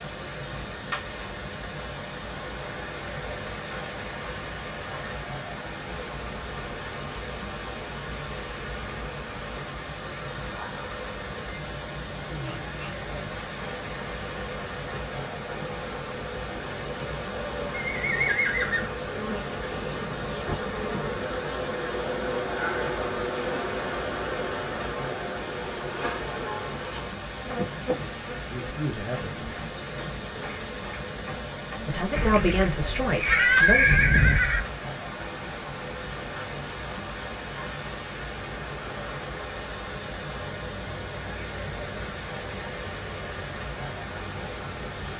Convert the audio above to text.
But as it now began to strike,